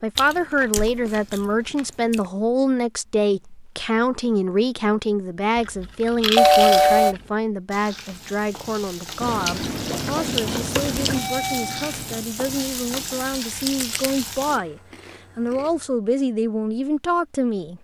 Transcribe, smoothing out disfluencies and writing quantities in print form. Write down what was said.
My father heard later that the merchant spent the whole next day counting and recounting the bags and filling each one and trying to find the bag of dried corn on the cob. Also, he's so busy brushing his tusk that he doesn't even look around to see who's going by. And they're all so busy they won't even talk to me.